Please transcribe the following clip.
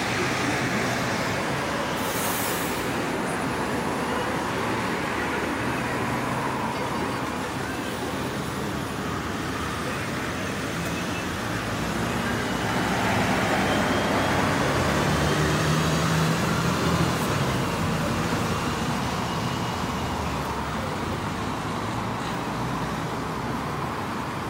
(no speech)